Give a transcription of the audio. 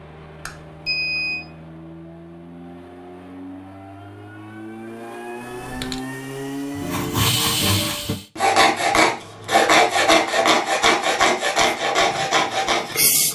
(no speech)